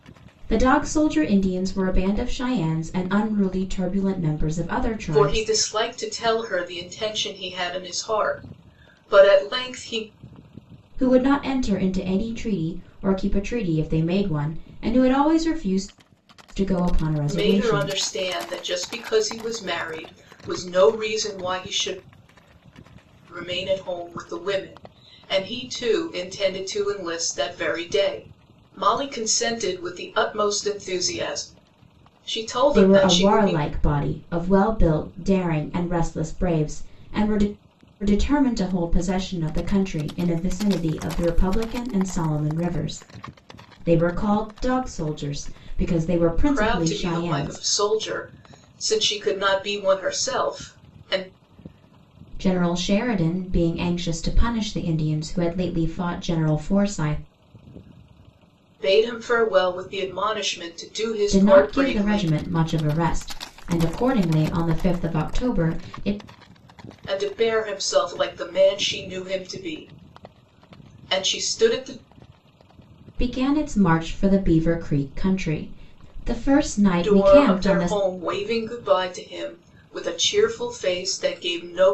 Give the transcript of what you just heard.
The Dog Soldier Indians were a band of Cheyennes and unruly, turbulent members of other tribes. For he disliked to tell her the intention he had in his heart, but at length who would not enter into any treaty or keep a treaty if they made one, and who had always refused to go upon a reservation. Made her understand that just because he was married was no reason why he should remain at home with the women, and he too intended to enlist that very day. Molly consented with the utmost enthusiasm. She told him that she were a warlike body of well-built, daring, and restless braves, and were determined to hold possession of the country in the vicinity of the Republican and Solomon rivers. They were called Dog Soldiers because they were principally Cheyennes. Proud to be the wife of a soldier, since she could not be one herself, and General Sheridan, being anxious to punish the Indians who had lately fought General Forsyth, bade him farewell with the admonishment to do his part bravely. Did not give the regiment much of a rest, and accordingly, on the 5th of October, and to bear himself like the man she knew him to be. And she stood at the began its march for the Beaver Creek country. The first night we camped on the home, waving goodbye to him with a cheerful face that gave no